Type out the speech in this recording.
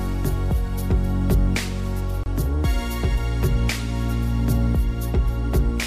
(no speech)